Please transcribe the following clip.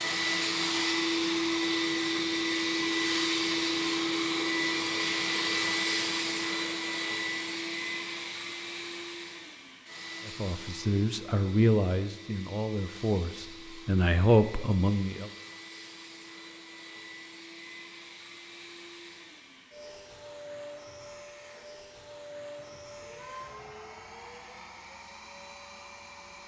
Officers are realized in all their force, and I hope among the